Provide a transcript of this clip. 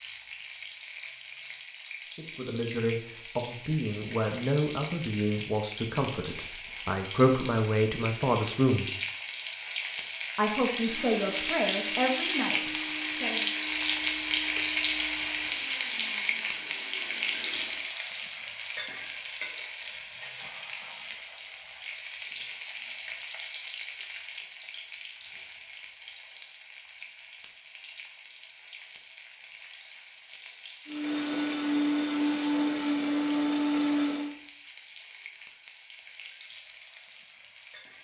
It would literally of being where no other being was to comfort it. I groped my way to my father's room. I hope you say your prayers every night.